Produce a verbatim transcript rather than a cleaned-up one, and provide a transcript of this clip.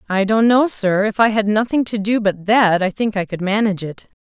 I don't know, sir. If I had nothing to do but that, I think I could manage it.